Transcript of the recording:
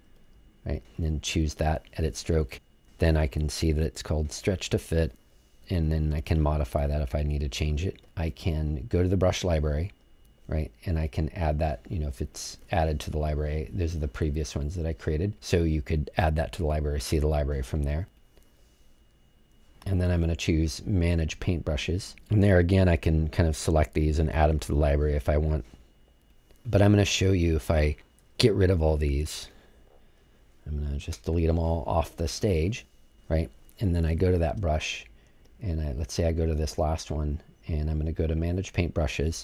right? And then choose that edit stroke. Then I can see that it's called stretch to fit, and then I can modify that if I need to change it. I can go to the brush library, right? And I can add that, you know, if it's added to the library, those are the previous ones that I created. So you could add that to the library, see the library from there. And then I'm going to choose manage paintbrushes. And there again, I can kind of select these and add them to the library if I want. But I'm going to show you if I get rid of all these, I'm going to just delete them all off the stage, right? And then I go to that brush, and let's say I go to this last one, and I'm going to go to manage paintbrushes,